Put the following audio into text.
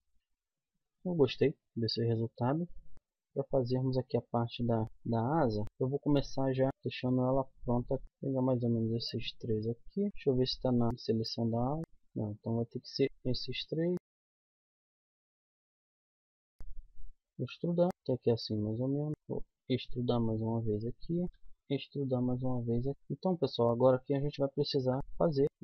Eu gostei desse resultado. Para fazermos aqui a parte da asa, eu vou começar já deixando ela pronta. Vou pegar mais ou menos esses 3 aqui. Deixa eu ver se está na seleção da asa. Não, então vai ter que ser esses 3. Vou extrudar, até aqui assim mais ou menos. Vou extrudar mais uma vez aqui. Extrudar mais uma vez aqui. Então pessoal, agora aqui a gente vai precisar fazer